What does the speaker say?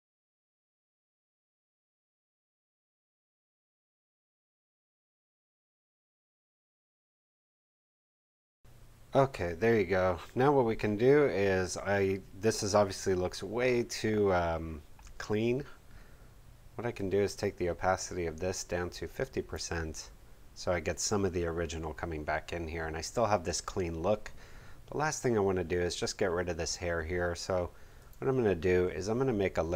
Okay, there you go. Now what we can do is this is obviously looks way too clean. What I can do is take the opacity of this down to 50%, so I get some of the original coming back in here, and I still have this clean look. The last thing I want to do is just get rid of this hair here. So what I'm going to do is I'm going to make a